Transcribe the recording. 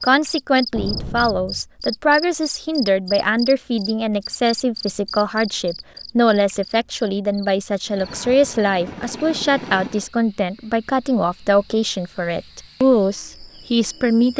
Consequently, it follows that progress is hindered by underfeeding and excessive physical hardship, no less effectually than by such a luxurious life as will shut out discontent by cutting off the occasion for it. Thus, he is permitted